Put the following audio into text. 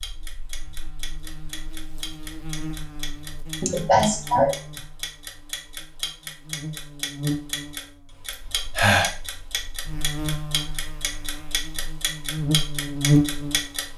The best part?